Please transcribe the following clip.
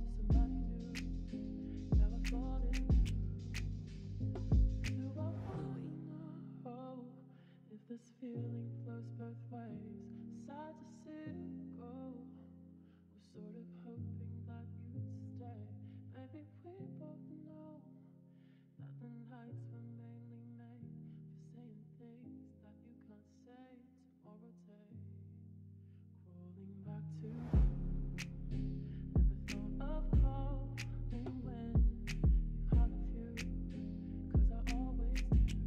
This feeling flows both ways, side to circle. We're sort of hoping that you'd stay. Maybe we both know that the nights were mainly made for saying things that you can't say tomorrow day. Crawling back to you, never thought of calling when you've had a few, 'cause I always do.